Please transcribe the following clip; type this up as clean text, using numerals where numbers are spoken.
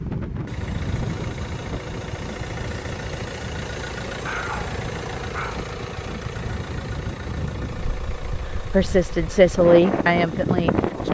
persisted Cicely triumphantly.